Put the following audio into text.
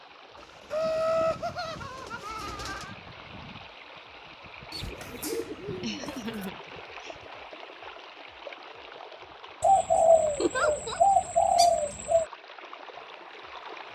(no speech)